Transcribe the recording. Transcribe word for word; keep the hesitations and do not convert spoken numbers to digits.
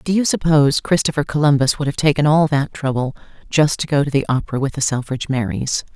Do you suppose Christopher Columbus would have taken all that trouble just to go to the opera with the Selfridge Marys?